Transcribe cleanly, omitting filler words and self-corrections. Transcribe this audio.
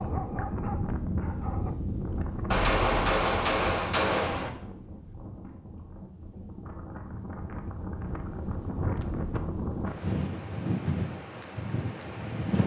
(no speech)